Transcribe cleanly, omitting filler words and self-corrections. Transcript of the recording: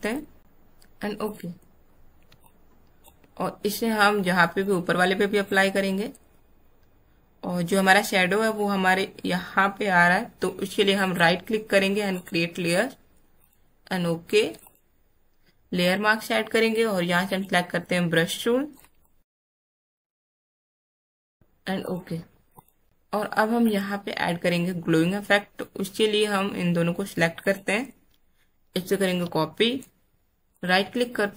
And okay. और इसे हम जहां पे भी ऊपर वाले पे भी अप्लाई करेंगे और जो हमारा शेडो है वो हमारे यहाँ पे आ रहा है, तो उसके लिए हम राइट क्लिक करेंगे and create layer and okay. Layer marks add करेंगे और यहाँ से हम सिलेक्ट करते हैं ब्रश टूल एंड ओके। और अब हम यहाँ पे ऐड करेंगे ग्लोइंग इफेक्ट। उसके लिए हम इन दोनों को सिलेक्ट करते हैं, इससे करेंगे कॉपी, राइट क्लिक करते